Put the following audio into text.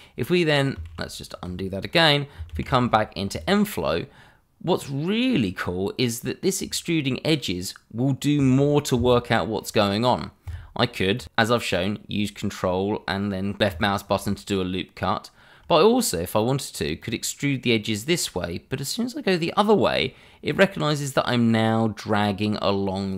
If we then, let's just undo that again, if we come back into MFlow, what's really cool is that this extruding edges will do more to work out what's going on. I could, as I've shown, use Control and then left mouse button to do a loop cut. But I also, if I wanted to, could extrude the edges this way, but as soon as I go the other way, it recognises that I'm now dragging along